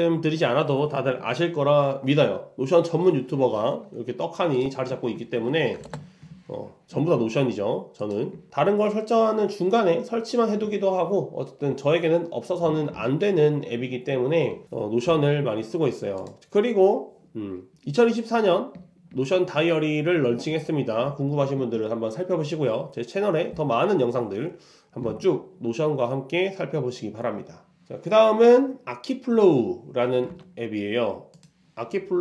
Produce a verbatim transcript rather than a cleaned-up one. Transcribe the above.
드리지 않아도 다들 아실 거라 믿어요. 노션 전문 유튜버가 이렇게 떡하니 자리 잡고 있기 때문에 어, 전부 다 노션이죠. 저는 다른 걸 설정하는 중간에 설치만 해두기도 하고, 어쨌든 저에게는 없어서는 안 되는 앱이기 때문에 어, 노션을 많이 쓰고 있어요. 그리고 음, 이천이십사 년 노션 다이어리를 런칭했습니다. 궁금하신 분들은 한번 살펴보시고요. 제 채널에 더 많은 영상들 한번 쭉 노션과 함께 살펴보시기 바랍니다. 자, 그 다음은 아키플로우라는 앱이에요. 아키플로우